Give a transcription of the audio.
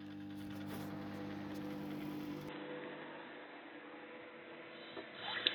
(no speech)